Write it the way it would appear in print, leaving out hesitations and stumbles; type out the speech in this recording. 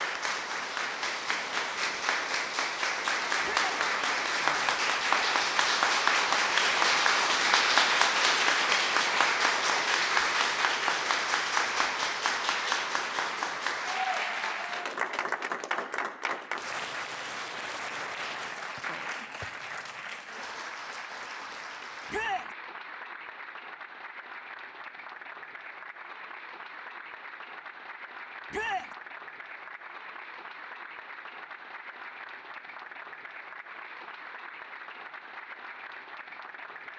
(no speech)